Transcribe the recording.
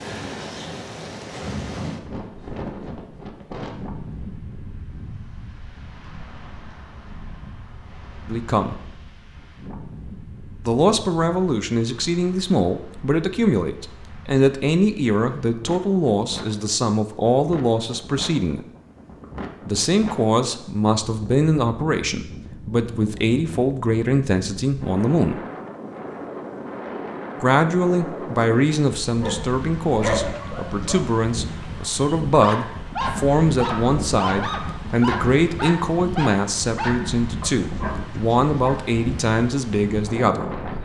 Come. The loss per revolution is exceedingly small, but it accumulates, and at any era the total loss is the sum of all the losses preceding it. The same cause must have been in operation, but with 80-fold greater intensity on the Moon. Gradually, by reason of some disturbing causes, a protuberance, a sort of bud, forms at one side, and the great inchoate mass separates into two, one about 80 times as big as the other.